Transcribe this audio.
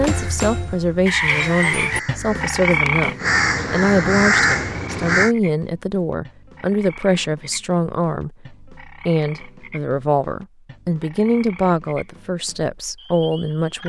sense of self-preservation was on me, self-assertive enough, and I obliged him, stumbling in at the door, under the pressure of his strong arm, and of the revolver, and beginning to boggle at the first steps, old and much